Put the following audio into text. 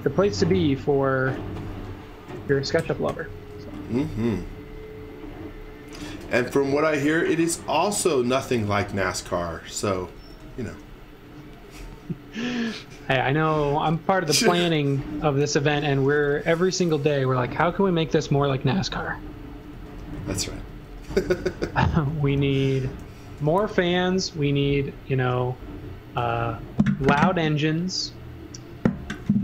the place to be for your SketchUp lover. So. And from what I hear, it is also nothing like NASCAR. So, you know. Hey, I know I'm part of the planning of this event, and every single day we're like, how can we make this more like NASCAR? That's right. We need more fans. We need, you know, loud engines.